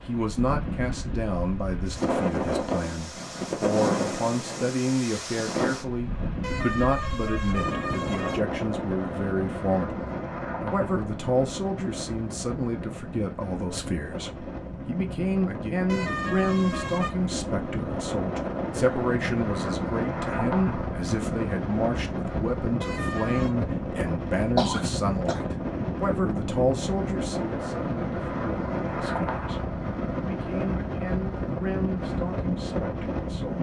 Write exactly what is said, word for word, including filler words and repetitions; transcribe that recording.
He was not cast down by this defeat of his plan, for, upon studying the affair carefully, he could not but admit that the objections were very formidable. However, the tall soldier seemed suddenly to forget all those fears. He became again the grim, stalking specter of a soldier. Separation was as great to him as if they had marched with weapons of flame and banners of sunlight. However, the tall soldier seemed suddenly to forget all his fears. He became again the grim, stalking specter of a soldier.